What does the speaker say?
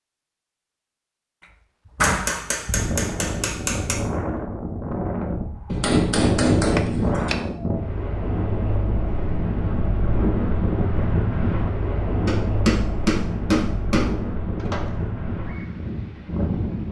(no speech)